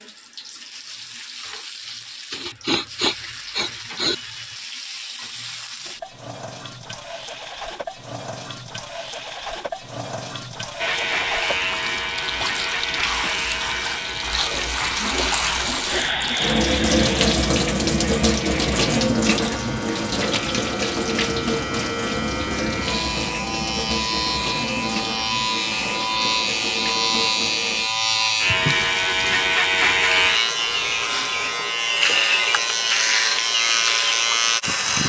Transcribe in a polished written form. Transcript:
(no speech)